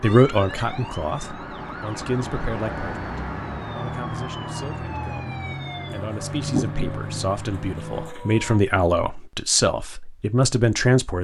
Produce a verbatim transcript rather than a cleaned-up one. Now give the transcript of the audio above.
They wrote on cotton cloth, on skins prepared like parchment, on a composition of silk and gum, and on a species of paper, soft and beautiful, made from the aloe itself. It must have been transported